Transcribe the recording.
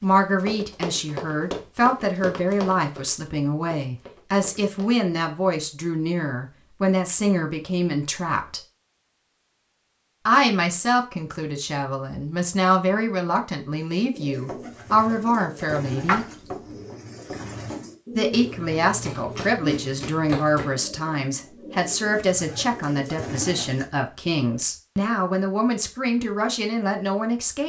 Marguerite, as she heard, felt that her very life was slipping away, as if when that voice drew nearer, when that singer became entrapped. "I myself," concluded Chauvelin, "must now very reluctantly leave you. Au revoir, fair lady." The ecclesiastical privileges during barbarous times had served as a check on the deposition of kings. Now, when the woman screamed to rush in and let no one escape.